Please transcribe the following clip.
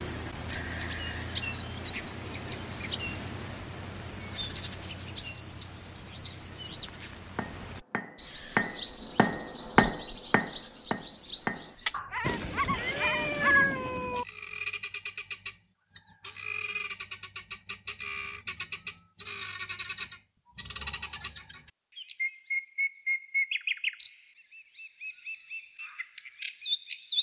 (no speech)